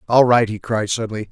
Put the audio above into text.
"All right," he cried suddenly.